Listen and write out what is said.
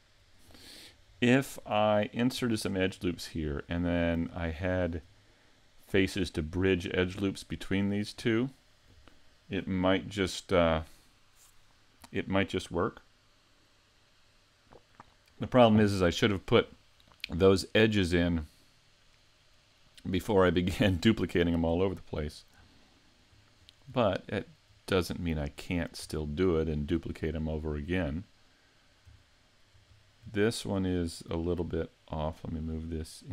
If I inserted some edge loops here and then I had faces to bridge edge loops between these two, it might just work. The problem is I should have put those edges in before I began duplicating them all over the place. But it doesn't mean I can't still do it and duplicate them over again. This one is a little bit off. Let me move this